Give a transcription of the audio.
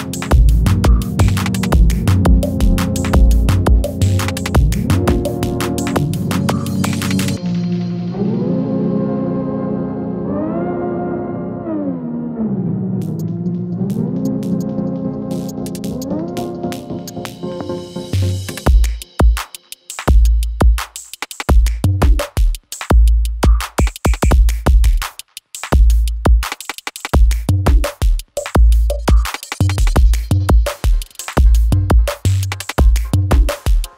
(no speech)